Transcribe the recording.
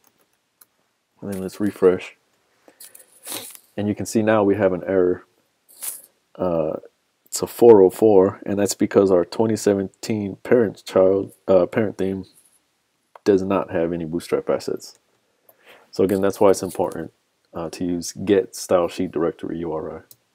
And then let's refresh. And you can see now we have an error. It's a 404, and that's because our 2017 parent theme does not have any Bootstrap assets. So again, that's why it's important to use get style sheet directory URI.